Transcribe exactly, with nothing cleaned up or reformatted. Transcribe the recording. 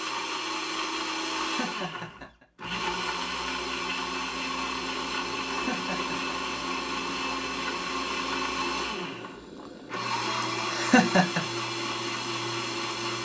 (no speech)